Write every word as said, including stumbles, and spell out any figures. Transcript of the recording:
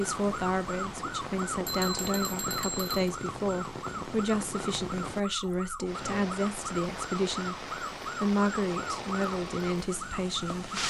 His four thoroughbreds, which had been sent down to Dover a couple of days before, were just sufficiently fresh and restive to add zest to the expedition, and Marguerite revelled in anticipation of her